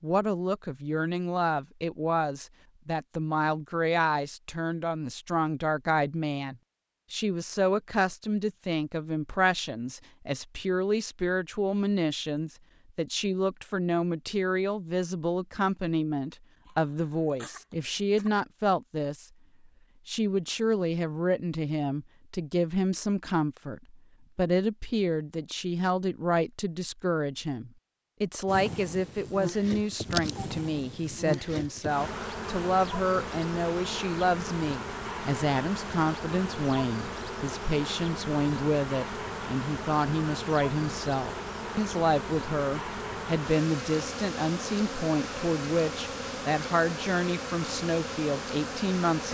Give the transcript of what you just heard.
What a look of yearning love it was that the mild gray eyes turned on the strong dark-eyed man. She was so accustomed to think of impressions as purely spiritual monitions that she looked for no material, visible accompaniment of the voice. If she had not felt this, she would surely have written to him to give him some comfort, but it appeared that she held it right to discourage him. "It's like as if it was a new strength to me," he said to himself, "to love her and know as she loves me." As Adam's confidence waned, his patience waned with it, and he thought he must write himself. His life with her had been the distant, unseen point toward which that hard journey from Snowfield 18 months